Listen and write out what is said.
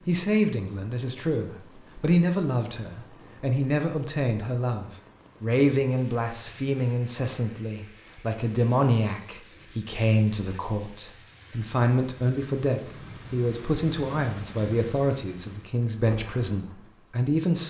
He saved England, it is true, but he never loved her, and he never obtained her love. Raving and blaspheming incessantly, like a demoniac, he came to the court. Confinement only for debt, he was put into irons by the authorities of the King's Bench prison. And even